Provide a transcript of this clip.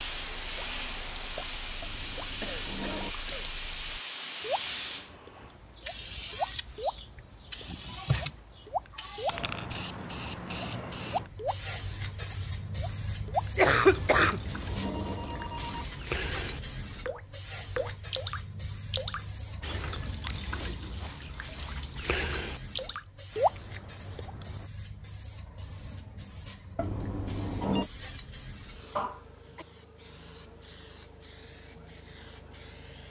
(no speech)